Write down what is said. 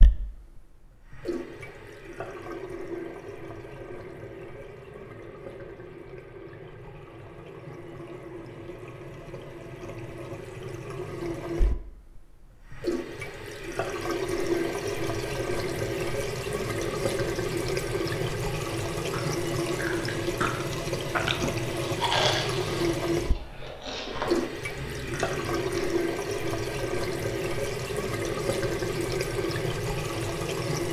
(no speech)